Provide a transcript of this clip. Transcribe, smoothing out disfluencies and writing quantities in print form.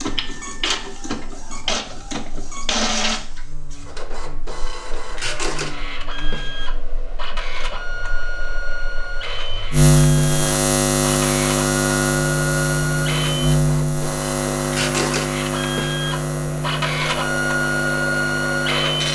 (no speech)